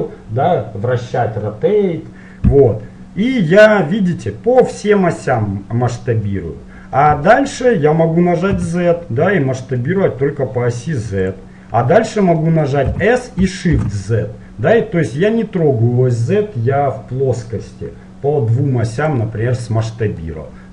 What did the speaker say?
да, вращать, rotate, вот. И я, видите, по всем осям масштабирую. А дальше я могу нажать Z, да, и масштабировать только по оси Z. А дальше могу нажать S и Shift Z, да, и то есть я не трогаю ось Z, я в плоскости по двум осям, например, смасштабировал.